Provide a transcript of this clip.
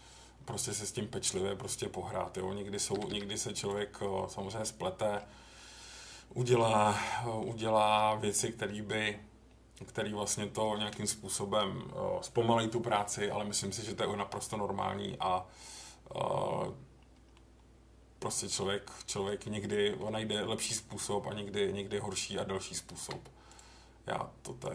prostě se s tím pečlivě prostě pohrát, jo. Někdy se člověk samozřejmě splete, udělá věci, který vlastně to nějakým způsobem zpomalí tu práci, ale myslím si, že to je naprosto normální a prostě člověk někdy najde lepší způsob a někdy horší a delší způsob. Já to